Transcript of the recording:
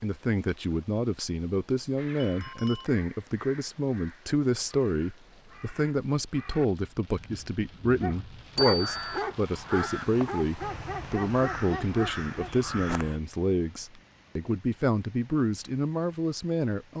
And the thing that you would not have seen about this young man, and the thing of the greatest moment to this story, the thing that must be told if the book is to be written, was, let us face it bravely, the remarkable condition of this young man's legs. It would be found to be bruised in a marvellous manner